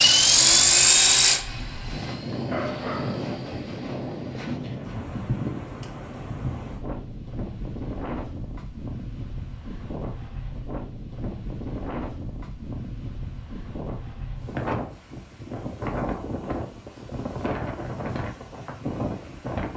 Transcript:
(no speech)